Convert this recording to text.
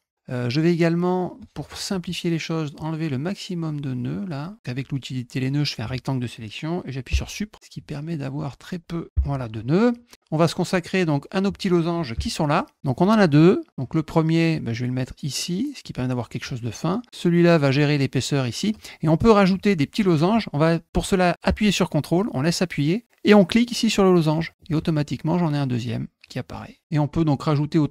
Je vais également, pour simplifier les choses, enlever le maximum de nœuds là. Avec l'utilité les nœuds, je fais un rectangle de sélection et j'appuie sur Sup, ce qui permet d'avoir très peu de nœuds. On va se consacrer donc à nos petits losanges qui sont là. Donc on en a deux. Donc le premier, je vais le mettre ici, ce qui permet d'avoir quelque chose de fin. Celui-là va gérer l'épaisseur ici. Et on peut rajouter des petits losanges. On va pour cela appuyer sur CTRL, on laisse appuyer et on clique ici sur le losange. Et automatiquement, j'en ai un deuxième qui apparaît. Et on peut donc rajouter